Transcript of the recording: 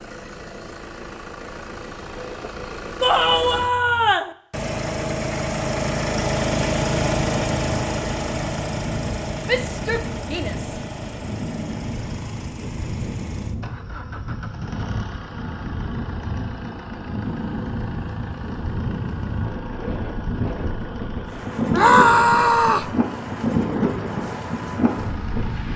Boa! Mr. Penis!